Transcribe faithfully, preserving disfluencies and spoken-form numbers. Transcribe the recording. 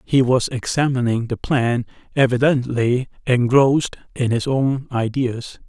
He was examining the plan, evidently engrossed in his own ideas.